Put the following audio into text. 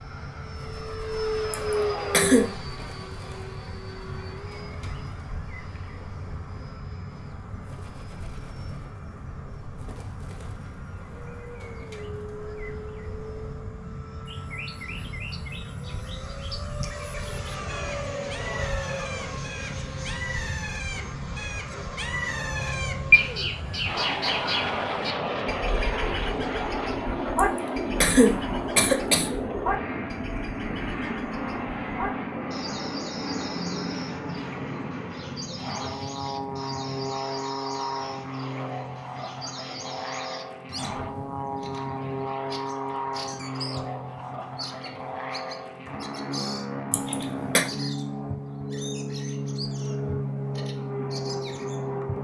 (no speech)